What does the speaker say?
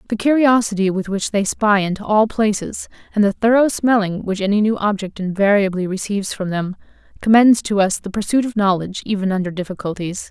The curiosity with which they spy into all places, and the thorough smelling which any new object invariably receives from them, commends to us the pursuit of knowledge even under difficulties.